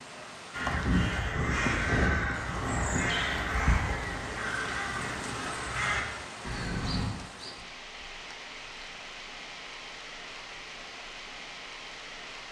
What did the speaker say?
(no speech)